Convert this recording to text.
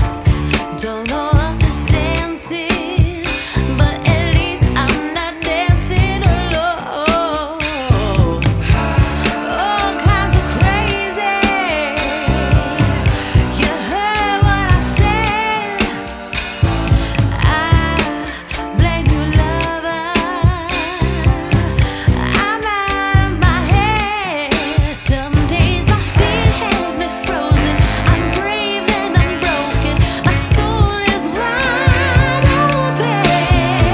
Don't know what this dance is, but at least I'm not dancing alone. All kinds of crazy. You heard what I said. I blame you, lover. I'm out of my head. Some days my fear has me frozen. I'm brave and I'm broken. My soul is wide open.